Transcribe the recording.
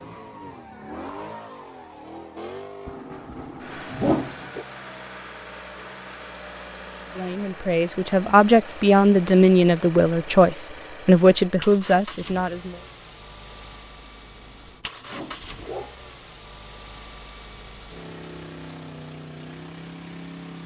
Blame and praise which have objects beyond the dominion of the will or choice, and of which it behooves us, if not as more.